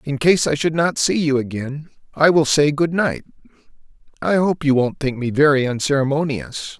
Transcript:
In case I should not see you again, I will say good night. I hope you won't think me very unceremonious.